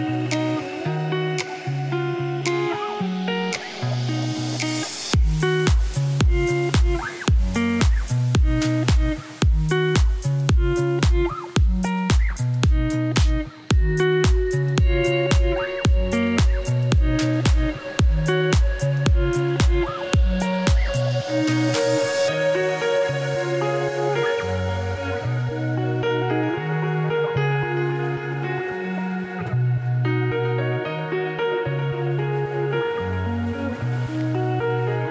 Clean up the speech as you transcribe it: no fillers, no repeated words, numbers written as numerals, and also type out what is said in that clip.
(no speech)